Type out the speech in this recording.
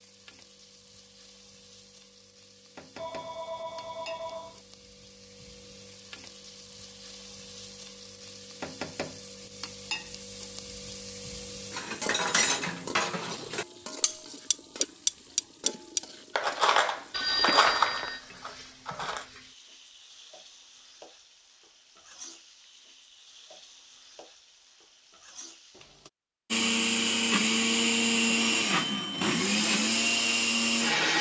(no speech)